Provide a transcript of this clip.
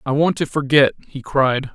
"I want to forget," he cried.